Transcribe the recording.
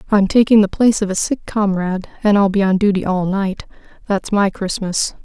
I'm taking the place of a sick comrade, and I'll be on duty all night. That's my Christmas.